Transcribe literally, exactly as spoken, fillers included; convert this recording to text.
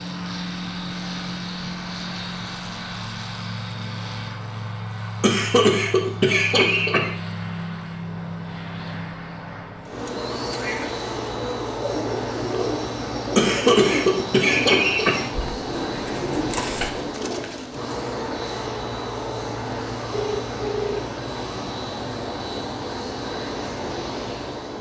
(no speech)